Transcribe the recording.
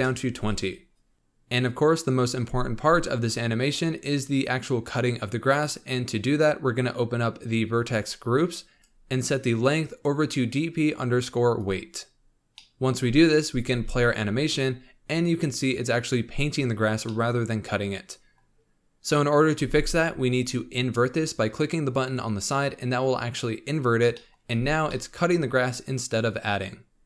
down to 20. And of course, the most important part of this animation is the actual cutting of the grass. And to do that, we're going to open up the vertex groups and set the length over to dp_weight. Once we do this, we can play our animation and you can see it's actually painting the grass rather than cutting it. So in order to fix that, we need to invert this by clicking the button on the side, and that will actually invert it. And now it's cutting the grass instead of adding.